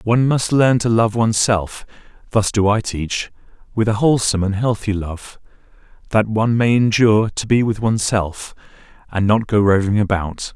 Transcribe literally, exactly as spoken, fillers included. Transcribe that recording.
One must learn to love oneself, thus do I teach, with a wholesome and healthy love, that one may endure to be with oneself, and not go roving about,